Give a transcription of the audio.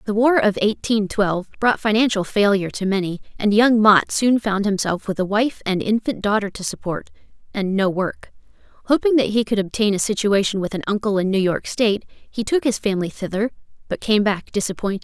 The War of 1812 brought financial failure to many, and young Mott soon found himself with a wife and infant daughter to support, and no work. Hoping that he could obtain a situation with an uncle in New York State, he took his family thither, but came back disappointed.